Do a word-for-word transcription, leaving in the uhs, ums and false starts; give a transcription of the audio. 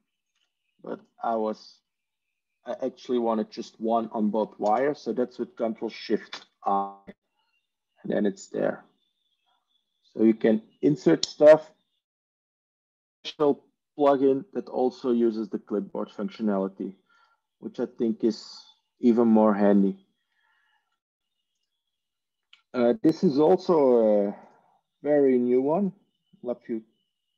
but I was, I actually wanted just one on both wires. So that's with Control Shift I, and then it's there. So you can insert stuff. Special plugin that also uses the clipboard functionality, which I think is even more handy. Uh, this is also a very new one. Let you